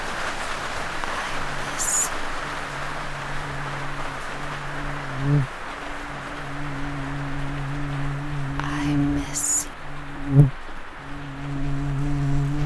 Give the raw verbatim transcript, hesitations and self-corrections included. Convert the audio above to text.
I miss mm. I miss